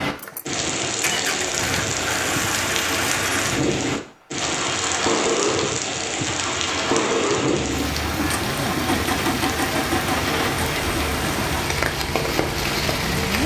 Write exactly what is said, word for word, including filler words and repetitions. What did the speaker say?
(no speech)